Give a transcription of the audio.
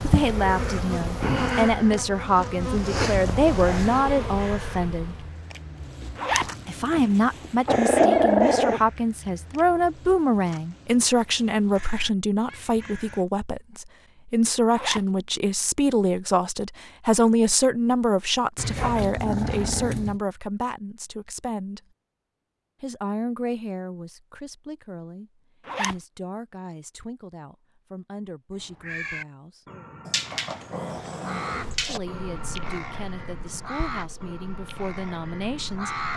They laughed at him and at Mr. Hawkins and declared they were not at all offended. If I am not much mistaken, Mr. Hawkins has thrown a boomerang. Insurrection and repression do not fight with equal weapons. Insurrection, which is speedily exhausted, has only a certain number of shots to fire and a certain number of combatants to expend. His iron-gray hair was crisply curly, and his dark eyes twinkled out from under bushy gray brows. He had subdued Kenneth at the schoolhouse meeting before the nominations